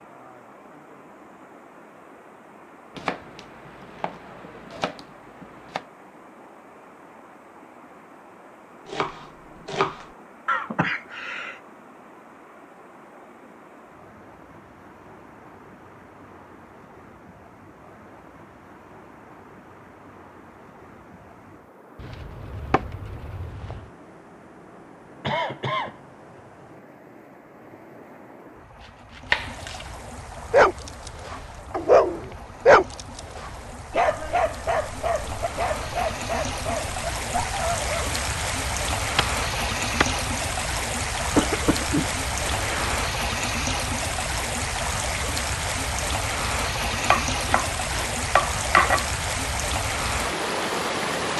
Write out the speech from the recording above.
(no speech)